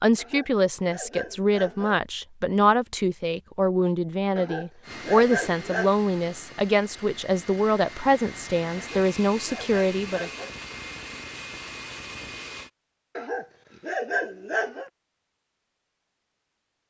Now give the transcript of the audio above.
Unscrupulousness gets rid of much, but not of toothache or wounded vanity, or the sense of loneliness, against which, as the world at present stands, there is no security but a